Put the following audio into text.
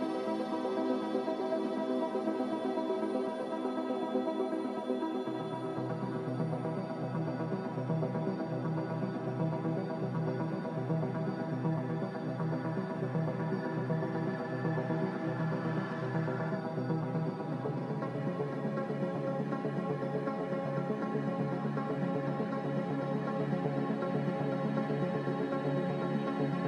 (no speech)